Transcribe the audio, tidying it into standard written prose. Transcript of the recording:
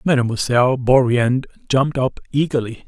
Mademoiselle Bourienne jumped up eagerly.